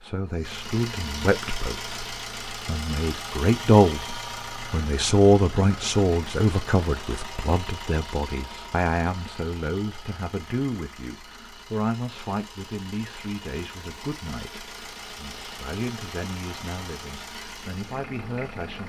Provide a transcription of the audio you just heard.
So they stood and wept both, and made great dole, when they saw the bright swords overcovered with blood of their bodies. I am so loath to have ado with you, for I must fight within these 3 days with a good knight, and as valiant as any is now living, and if I be hurt I shall